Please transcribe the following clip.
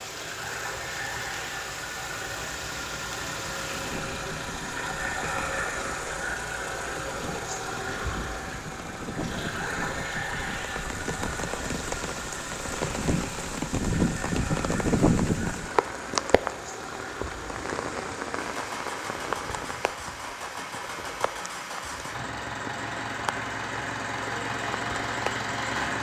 (no speech)